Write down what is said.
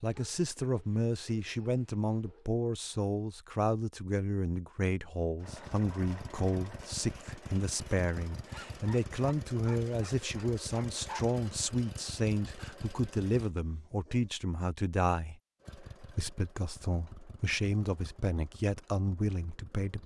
Like a sister of mercy, she went among the poor souls crowded together in the great halls, hungry, cold, sick and despairing, and they clung to her as if she were some strong, sweet saint who could deliver them or teach them how to die, whispered Gaston, ashamed of his panic, yet unwilling to pay the